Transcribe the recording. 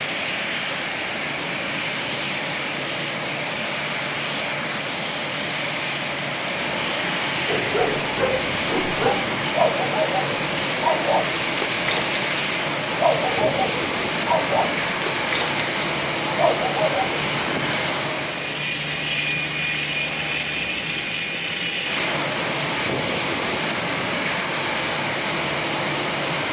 (no speech)